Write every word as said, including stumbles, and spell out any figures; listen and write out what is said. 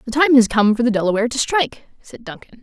"The time has come for the Delaware to strike," said Duncan.